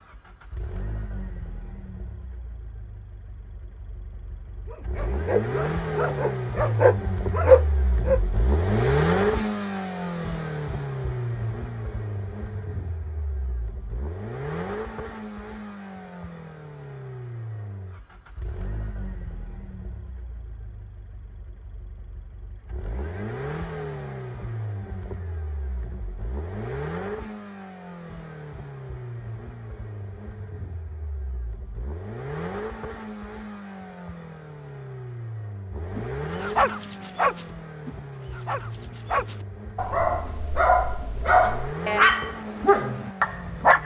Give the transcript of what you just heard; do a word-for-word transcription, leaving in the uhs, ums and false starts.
Yeah.